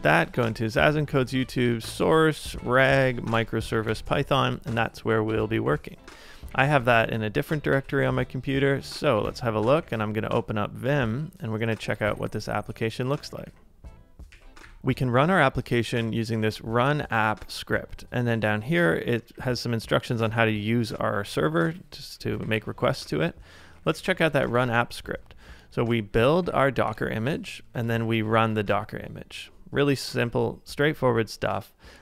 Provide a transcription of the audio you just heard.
that, go into Zazencode's YouTube, source, reg, microservice, Python, and that's where we'll be working. I have that in a different directory on my computer, so let's have a look, and I'm going to open up Vim, and we're going to check out what this application looks like. We can run our application using this run app script, and then down here it has some instructions on how to use our server just to make requests to it. Let's check out that run app script. So we build our Docker image, and then we run the Docker image. Really simple, straightforward stuff.